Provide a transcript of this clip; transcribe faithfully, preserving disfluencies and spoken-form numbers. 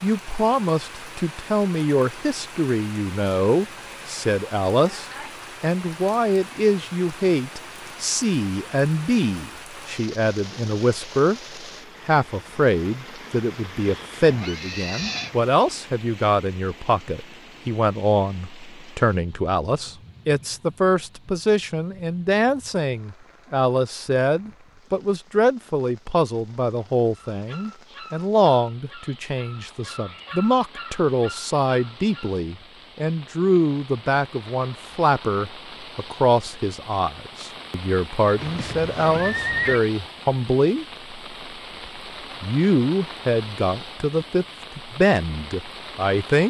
"You promised to tell me your history, you know," said Alice, "and why it is you hate C and D," she added in a whisper, half afraid that it would be offended again. "What else have you got in your pocket?" he went on, turning to Alice. "It's the first position in dancing," Alice said, but was dreadfully puzzled by the whole thing, and longed to change the subject. The Mock Turtle sighed deeply and drew the back of one flapper across his eyes. "Beg your pardon," said Alice, very humbly. "You had got to the fifth bend, I think."